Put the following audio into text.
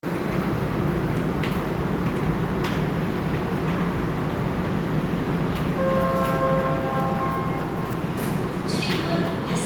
(no speech)